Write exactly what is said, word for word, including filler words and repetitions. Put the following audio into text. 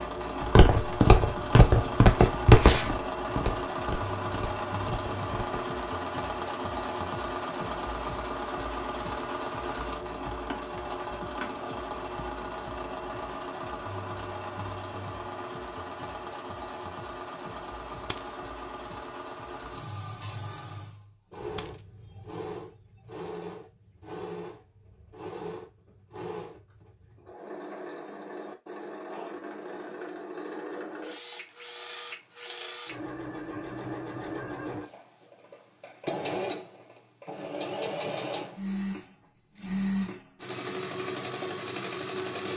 (no speech)